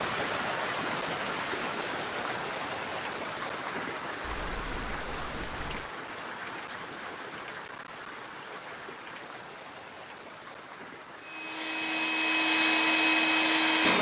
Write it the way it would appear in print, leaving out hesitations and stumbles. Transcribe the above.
(no speech)